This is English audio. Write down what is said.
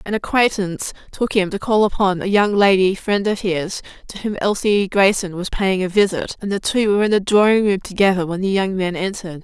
an acquaintance took him to call upon a young lady friend of his to whom Elsie Grayson was paying a visit, and the two were in the drawing room together when the young men entered.